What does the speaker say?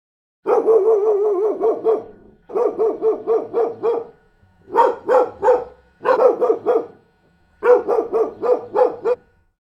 (no speech)